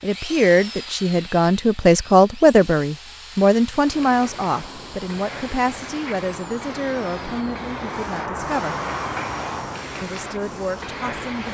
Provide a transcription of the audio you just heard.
It appeared that she had gone to a place called Weatherbury, more than 20 miles off, but in what capacity, whether as a visitor or permanently, he could not discover. They were still at work tossing the